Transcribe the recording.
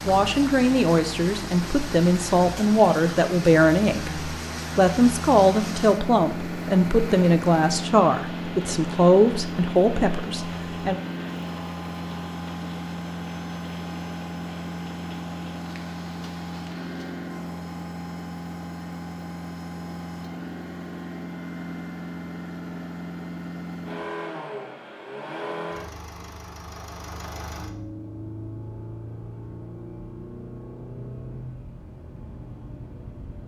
Wash and drain the oysters and put them in salt and water that will bear an egg. Let them scald until plump and put them in a glass jar with some cloves and whole peppers and